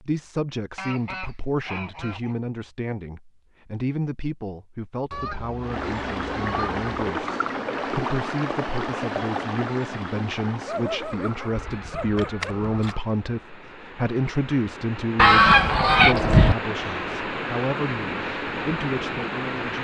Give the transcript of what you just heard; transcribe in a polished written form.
These subjects seemed proportioned to human understanding, and even the people who felt the power of interest in their own ghosts could perceive the purpose of those numerous inventions which the interested spirit of the Roman pontiff had introduced into religion, those establishments, however new, into which the world